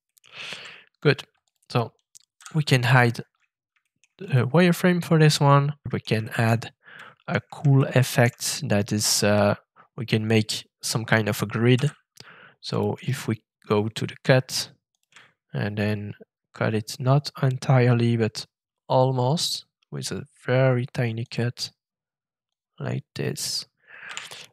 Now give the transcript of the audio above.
Good. So we can hide the wireframe for this one. We can add a cool effect that is, we can make some kind of a grid. So if we go to the cut and then cut it not entirely, but almost with a very tiny cut like this,